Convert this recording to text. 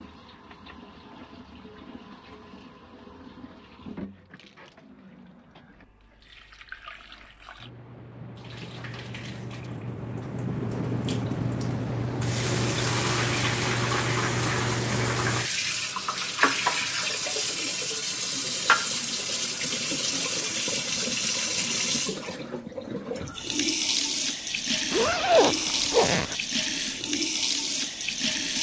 (no speech)